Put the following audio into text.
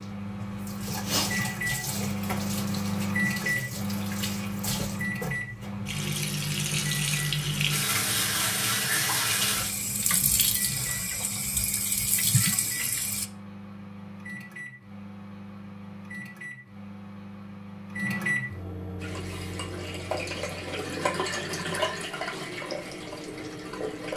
(no speech)